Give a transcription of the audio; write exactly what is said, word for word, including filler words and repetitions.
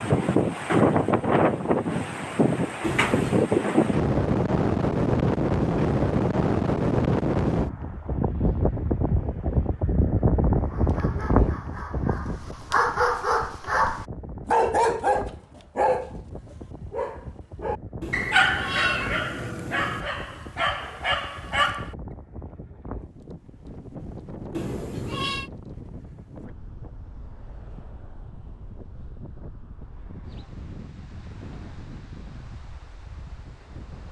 (no speech)